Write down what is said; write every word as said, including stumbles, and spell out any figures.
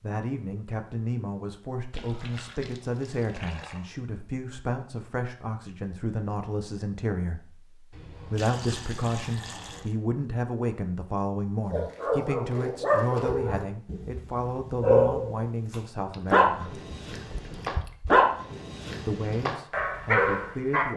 That evening, Captain Nemo was forced to open the spigots of his air tanks and shoot a few spouts of fresh oxygen through the Nautilus's interior. Without this precaution, he wouldn't have awakened the following morning. Keeping to its northerly heading, it followed the long windings of South America. The waves, as they cleared the